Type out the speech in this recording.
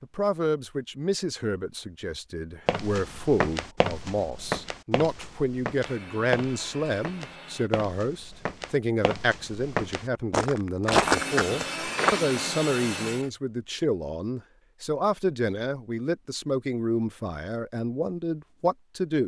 The proverbs which Mrs. Herbert suggested were full of moss. "Not when you get a grand slam," said our host, thinking of an accident which had happened to him the night before. For those summer evenings with the chill on. So after dinner we lit the smoking room fire and wondered what to do.